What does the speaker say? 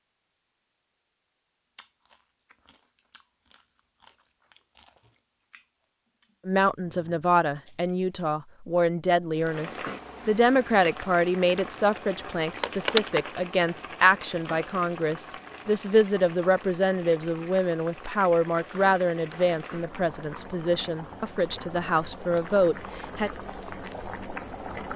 The mountains of Nevada and Utah were in deadly earnest. The Democratic Party made its suffrage plank specific against action by Congress. This visit of the representatives of women with power marked rather an advance in the president's position. Suffrage to the House for a vote had